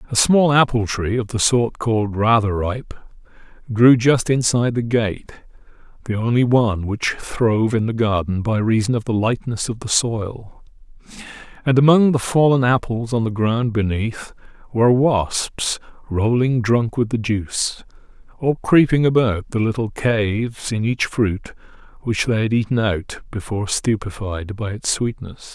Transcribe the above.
A small apple tree of the sort called rather ripe grew just inside the gate, the only one which throve in the garden by reason of the lightness of the soil. And among the fallen apples on the ground beneath were wasps rolling drunk with the juice, or creeping about the little caves in each fruit which they had eaten out before stupefied by its sweetness.